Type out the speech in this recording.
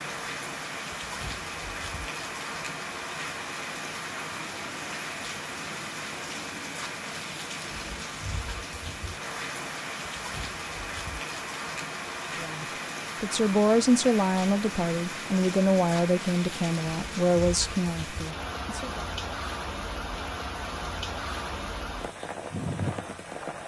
But Sir Bors and Sir Lionel departed, and within a while they came to Camelot, where was King Arthur.